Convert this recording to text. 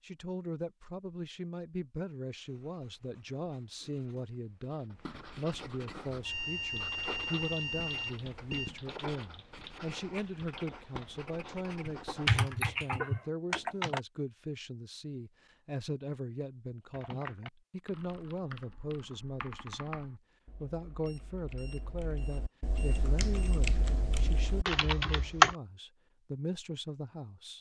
She told her that probably she might be better as she was, that John, seeing what he had done, must be a false creature, who would undoubtedly have used her ill. And she ended her good counsel by trying to make Susan understand that there were still as good fish in the sea as had ever yet been caught out of it. He could not well have opposed his mother's design without going further and declaring that if Letty would, she should remain where she was, the mistress of the house.